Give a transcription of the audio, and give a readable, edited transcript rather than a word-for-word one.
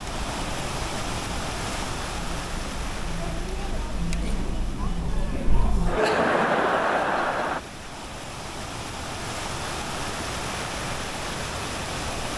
(no speech)